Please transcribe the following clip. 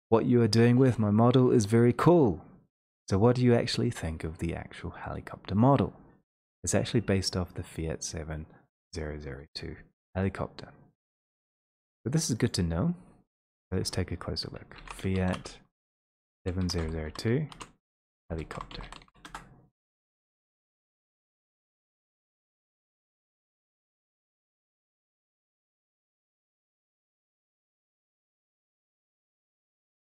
what you are doing with my model is very cool. So what do you actually think of the actual helicopter model? It's actually based off the Fiat 7002 helicopter. So this is good to know. Let's take a closer look. Fiat 7002 helicopter.